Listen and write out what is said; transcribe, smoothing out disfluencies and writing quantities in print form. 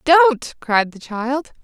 "Don't!" cried the child.